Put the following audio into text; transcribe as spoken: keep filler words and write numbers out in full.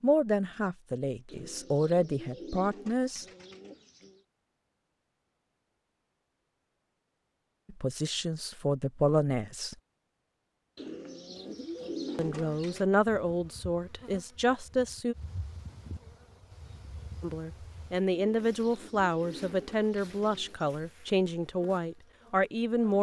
More than half the ladies already had partners. Positions for the Polonaise. And Rose, another old sort, is just as suitable, and the individual flowers of a tender blush color, changing to white, are even more